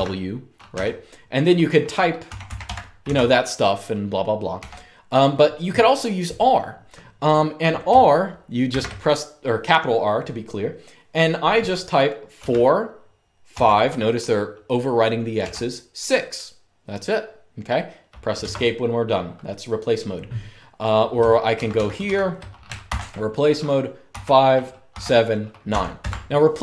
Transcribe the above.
W, right? And then you could type, you know, that stuff and blah, blah, blah. But you could also use R. And R, you just press, or capital R to be clear, and I just type 4, 5, notice they're overwriting the X's, 6. That's it, okay? Press escape when we're done. That's replace mode. Or I can go here, replace mode, 5, 7, 9. Now replace